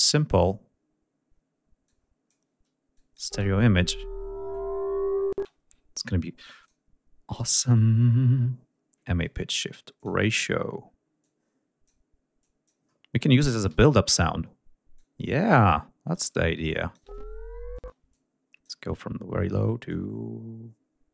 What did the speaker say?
simple stereo image. It's going to be awesome. MA pitch shift ratio. We can use it as a build-up sound. Yeah, that's the idea. Let's go from the very low to